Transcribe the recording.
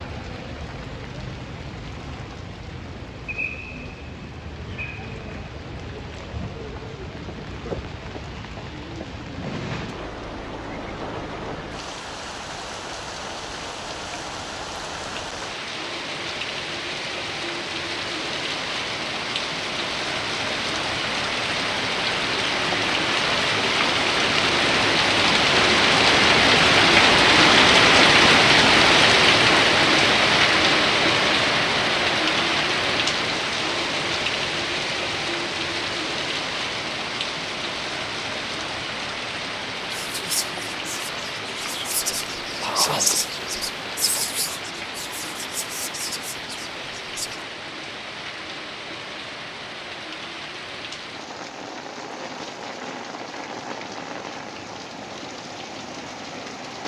(no speech)